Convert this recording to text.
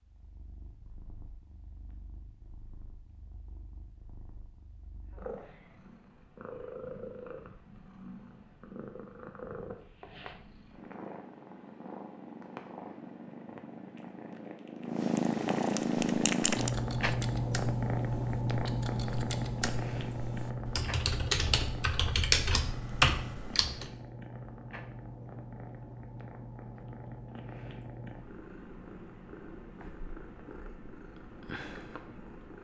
(no speech)